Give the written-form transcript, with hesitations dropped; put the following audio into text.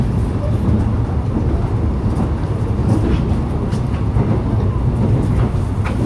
(no speech)